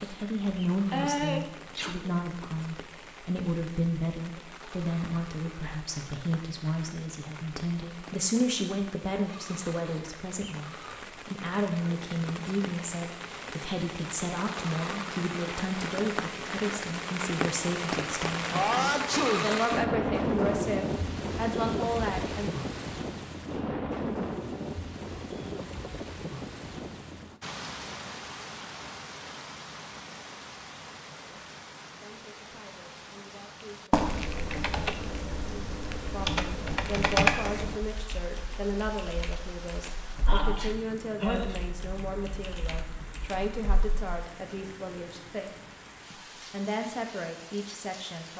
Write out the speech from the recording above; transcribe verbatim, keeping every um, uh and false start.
If Eddie had known he was there, she would not have gone, and it would have been better, for then Arthur would perhaps have behaved as wisely as he had intended. The sooner she went the better, since the weather was a pleasant one. And Adam, when he came in the evening, said if Hetty could set off tomorrow, he would make time today to go to Cuddleston and see her safe into the stone. Ah, true. I love everything you are saying. I'd love all that and more. Then four quarts of the mixture, then another layer of noodles, and continue until there remains no more material, trying to have the tart at least one inch thick. And then separate each section from